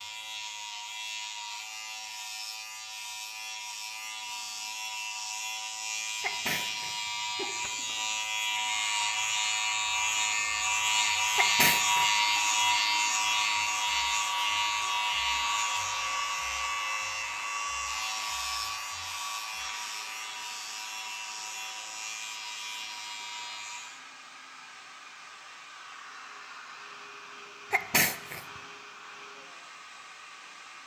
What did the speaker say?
(no speech)